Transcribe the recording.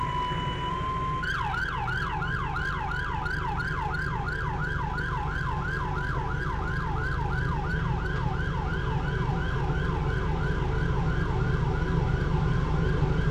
(no speech)